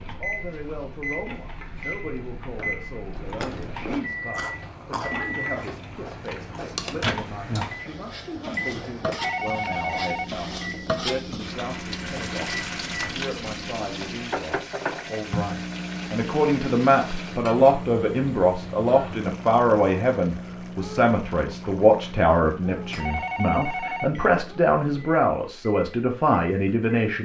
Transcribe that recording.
All very well for Roma. Nobody will call their souls around here. She's fine. But for you to have this kiss-face little mind, she must be humble to... Well now, I have compared to the South of Canada, here at my side is Imbros. All right. And according to the map, but aloft over Imbros, aloft in a faraway heaven, was Samothrace, the watchtower of Neptune, mouth, and pressed down his brows so as to defy any divination.